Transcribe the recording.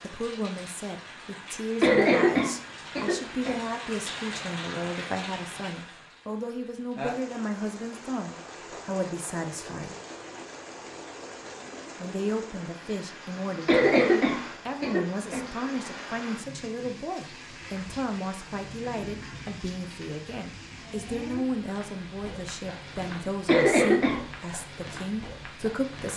The poor woman said, with tears in her eyes, "I should be the happiest creature in the world if I had a son. Although he was no bigger than my husband's thumb, I would be satisfied." When they opened the fish in order to eat it, everyone was astonished at finding such a little boy, and Tom was quite delighted at being free again. "Is there no one else on board the ship than those I see?" asked the king. "To cook the